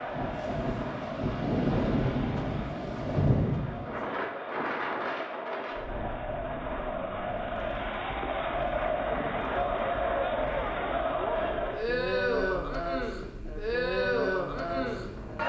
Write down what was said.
Boo. Mm-mm. Boo. Mm-mm.